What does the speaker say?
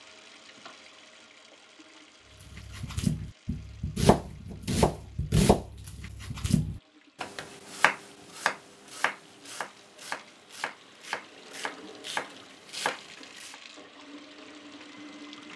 (no speech)